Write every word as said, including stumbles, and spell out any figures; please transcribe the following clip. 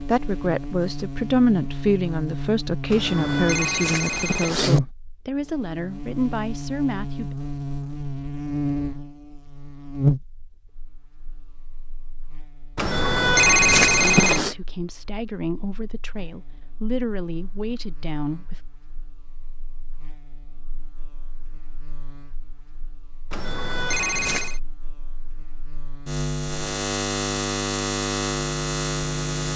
That regret was the predominant feeling on the first occasion of her receiving a proposal. There is a letter written by Sir Matthew... who came staggering over the trail, literally weighted down with...